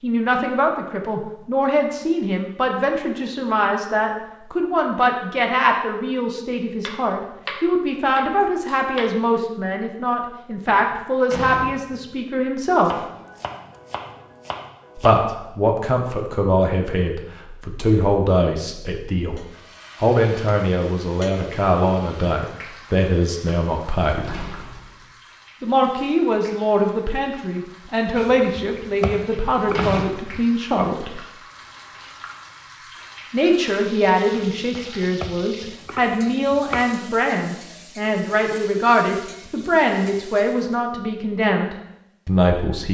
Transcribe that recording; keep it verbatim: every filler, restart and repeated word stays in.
He knew nothing about the cripple, nor had seen him, but ventured to surmise that, could one but get at the real state of his heart, he would be found about as happy as most men, if not, in fact, full as happy as the speaker himself. But what comfort could I have had for two whole days at Deal? Old Antonio was allowed a carline a day. That is now not paid. The Marquis was Lord of the Pantry, and her Ladyship Lady of the Powder Closet to Queen Charlotte. Nature, he added in Shakespeare's words, had meal and bran, and, rightly regarded, the bran in its way was not to be condemned. Naples, he